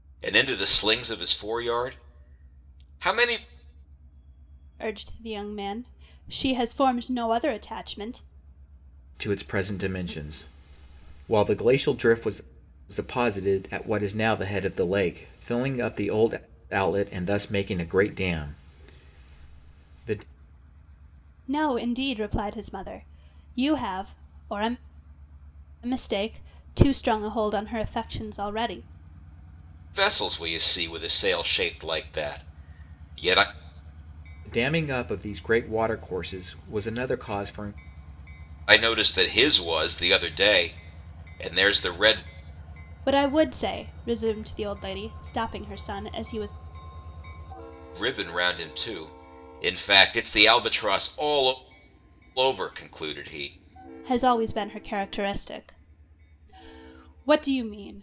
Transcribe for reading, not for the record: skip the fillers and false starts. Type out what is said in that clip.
and into the slings of his foreyard? How many... urged the young man. She has formed no other attachment to its present dimensions. While the glacial drift was deposited at what is now the head of the lake, filling up the old outlet and thus making a great dam. No, indeed, replied his mother. You have, or a mistake, too strong a hold on her affections already. Vessels will you see with a sail shaped like that? Yet the damming up of these great watercourses was another cause for... I noticed that his was the other day, and there's the red... What I would say, resumed the old lady, stopping her son as he was... ribbon round him too. In fact, it's the albatross all over, concluded he. Has always been her characteristic. What do you mean?